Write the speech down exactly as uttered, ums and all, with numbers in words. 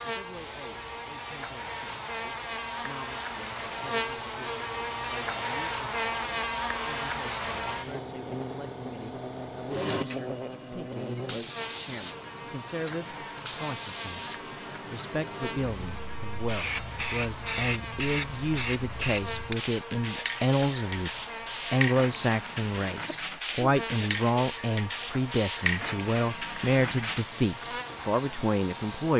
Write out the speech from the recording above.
Conservatives cautiously respect the building of wealth was, as is usually the case with it in the annals of the Anglo-Saxon race, white and raw and predestined to wealth, merited defeat. Far between if employed